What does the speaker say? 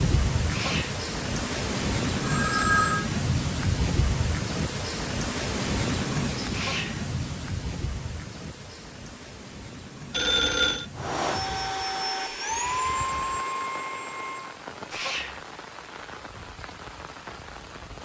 (no speech)